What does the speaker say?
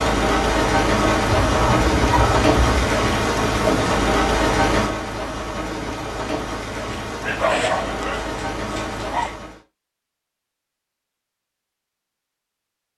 (no speech)